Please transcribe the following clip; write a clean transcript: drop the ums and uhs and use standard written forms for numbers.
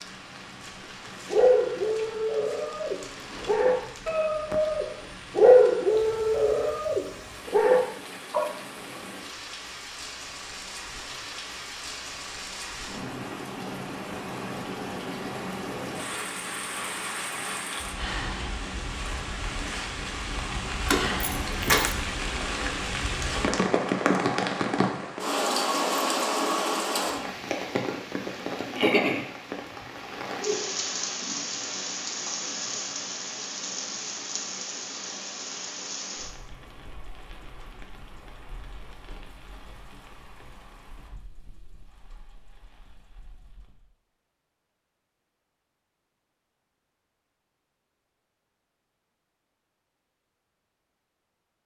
(no speech)